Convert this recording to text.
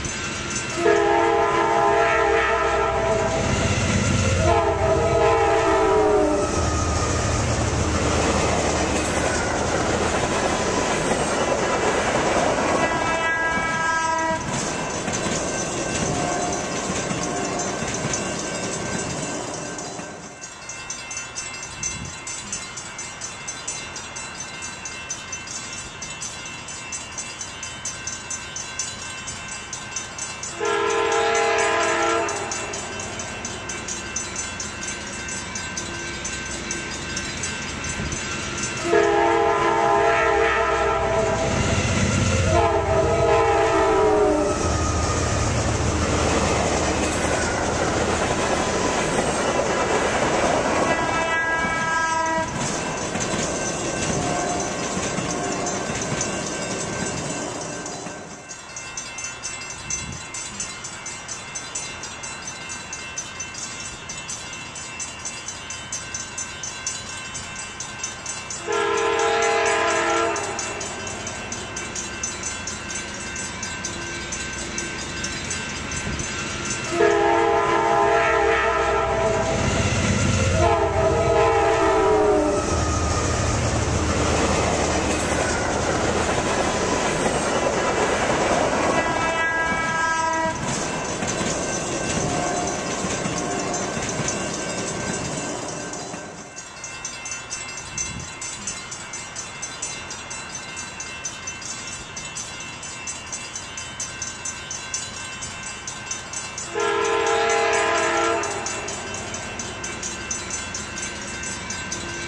(no speech)